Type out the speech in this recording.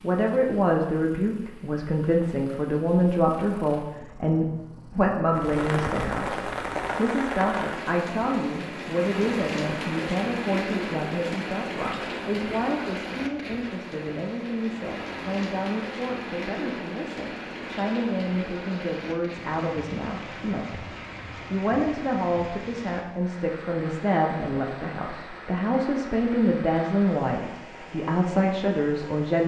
Whatever it was, the rebuke was convincing, for the woman dropped her hoe and went mumbling into the house. "Mrs. Belcher, I tell you what it is, Edna. You can't afford to let Mrs. Belcher." His wife was keenly interested in everything he said, laying down his fork for better to listen, chiming in and taking the words out of his mouth. No. He went into the hall, took his hat and stick from the stand, and left the house. The house was painted a dazzling white. The outside shutters, or